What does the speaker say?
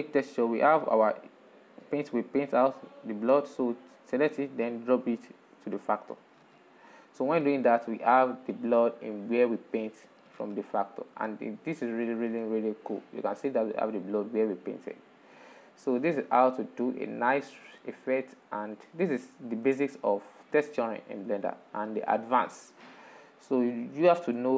texture, we have our paint. We paint out the blood, so select it, then drop it to the factor. So when doing that, we have the blood in where we paint from the factor, and this is really cool. You can see that we have the blood where we painted. So this is how to do a nice effect, and this is the basics of texturing in Blender and the advanced. So you have to know